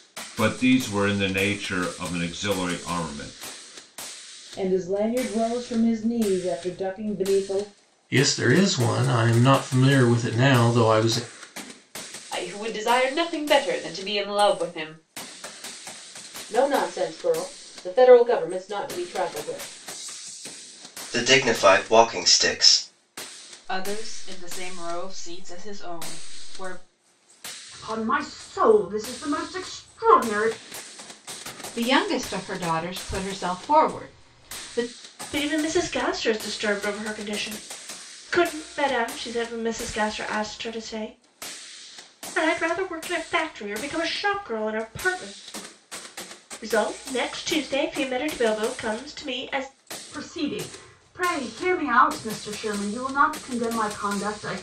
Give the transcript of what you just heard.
but these were in the nature of an auxiliary armament. And as Lanyard rose from his knees after ducking beneath a... Yes, there is one. I am not familiar with it now, though I would desire nothing better than to be in love with him. No nonsense, girl. The federal government's not to be trifled with. The dignified walking sticks. Others, in the same row of seats as his own, were... On my soul, this is the most extraordinary... The youngest of her daughters put herself forward. But even Mrs. Gaster is disturbed over her condition. Couldn't, madame, she said when Mrs. Gaster asked her to say. And I'd rather work in a factory or become a shop girl in an apartment. Result, next Tuesday, Fiametta de Belleville comes to me as... Proceeding. Pray, hear me out, Mr. Sherman. You will not condemn my conduct.